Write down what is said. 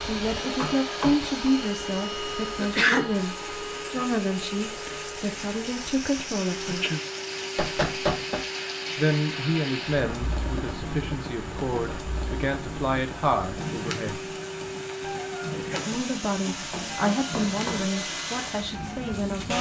So what if you feel free to be yourself but wanted to win, stronger than she, but suddenly took control of her? Then he and his men, with a sufficiency of cord, began to fly it high overhead. Oh, the body. I had been wondering what I should say when I saw